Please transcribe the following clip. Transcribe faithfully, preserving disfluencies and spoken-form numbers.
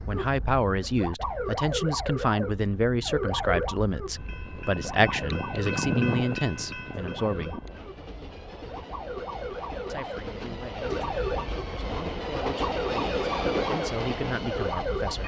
When high power is used, attention is confined within very circumscribed limits, but its action is exceedingly intense and absorbing. So he could not become our professor.